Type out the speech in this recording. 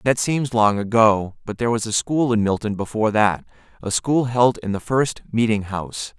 That seems long ago, but there was a school in Milton before that, a school held in the first meeting house.